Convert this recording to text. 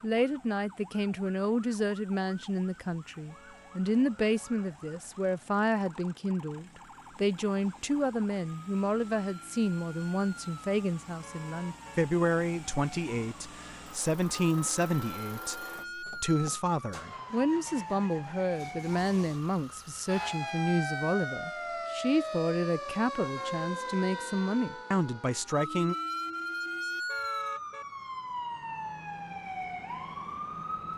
Late at night they came to an old deserted mansion in the country, and in the basement of this, where a fire had been kindled, they joined 2 other men whom Oliver had seen more than once in Fagin's house in London. February 28, 1778, to his father. When Mrs. Bumble heard that a man named Monks was searching for news of Oliver, she thought it a capital chance to make some money. Founded by striking